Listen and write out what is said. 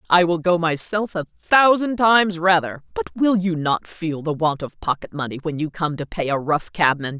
I will go myself 1,000 times rather. But will you not feel the want of pocket money when you come to pay a rough cabman